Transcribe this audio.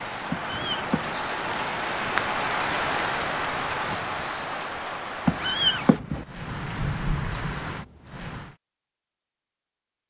(no speech)